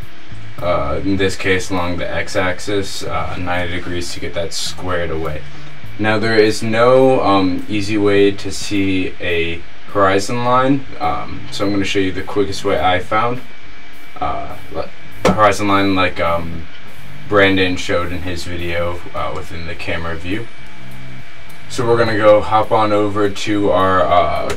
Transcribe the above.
in this case along the x-axis, 90 degrees to get that squared away. Now there is no easy way to see a horizon line, so I'm going to show you the quickest way I found. The horizon line like Brandon showed in his video within the camera view. So we're going to go hop on over to our